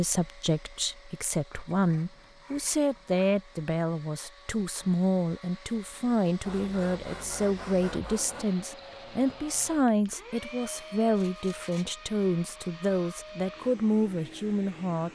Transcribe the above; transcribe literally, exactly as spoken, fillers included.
subjects except one, who said that the bell was too small and too fine to be heard at so great a distance, and besides it was very different tones to those that could move a human heart